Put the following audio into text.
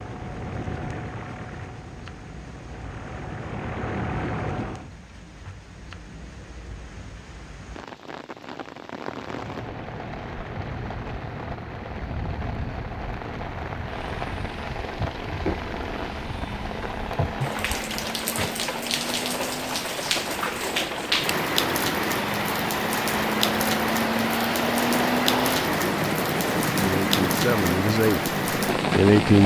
In 18